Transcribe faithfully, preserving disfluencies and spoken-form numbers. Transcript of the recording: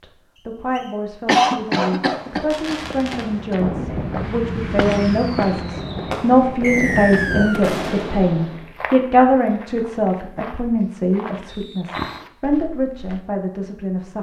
The quiet voice fell soothingly, expressing the strength of endurance, of which would fail in no crisis, nor fear to face any depth with pain, yet gathering to itself a poignancy of sweetness, rendered richer by the discipline of suffering.